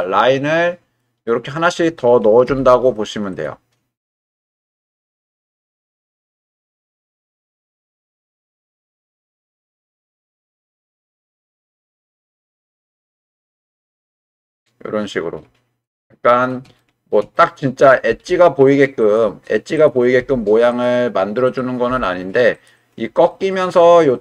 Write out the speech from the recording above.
라인을 이렇게 하나씩 더 넣어준다고 보시면 돼요. 이런 식으로 약간 뭐 딱 진짜 엣지가 보이게끔 모양을 만들어 주는 거는 아닌데, 이 꺾이면서 요